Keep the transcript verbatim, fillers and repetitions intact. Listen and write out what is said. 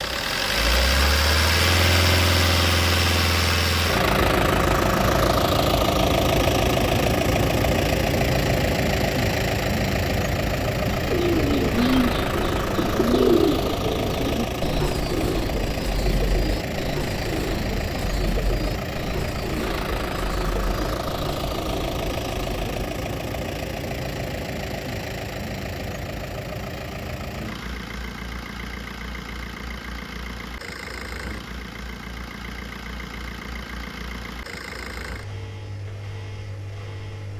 (no speech)